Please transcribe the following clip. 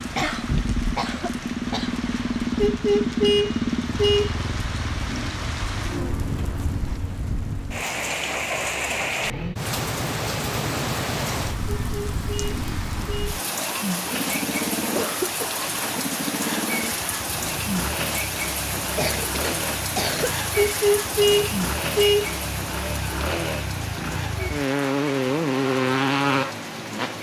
(no speech)